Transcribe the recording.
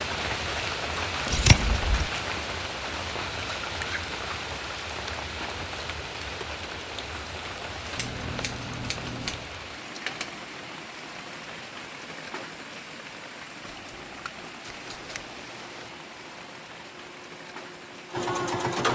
(no speech)